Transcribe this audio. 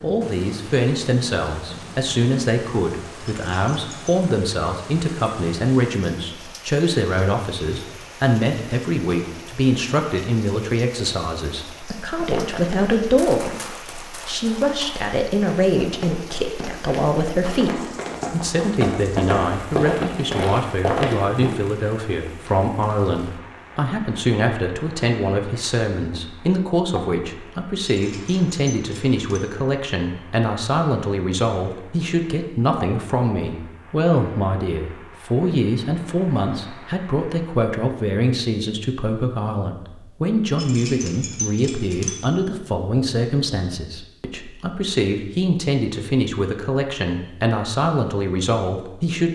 All these furnished themselves, as soon as they could, with arms, formed themselves into companies and regiments, chose their own officers, and met every week to be instructed in military exercises. A cottage without a door. She rushed at it in a rage and kicked at the wall with her feet. In 1739, the Reverend Mr. Whitefield arrived in Philadelphia from Ireland. I happened soon after to attend one of his sermons, in the course of which I perceived he intended to finish with a collection, and I silently resolved he should get nothing from me. Well, my dear, 4 years and 4 months had brought their quota of varying seasons to Pocock Island, when John Newbegin reappeared under the following circumstances, which I perceived he intended to finish with a collection, and I silently resolved he should